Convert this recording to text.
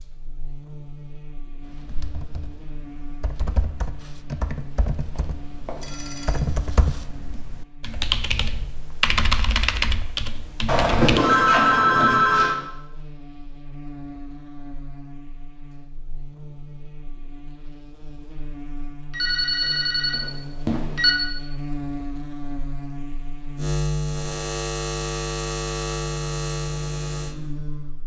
(no speech)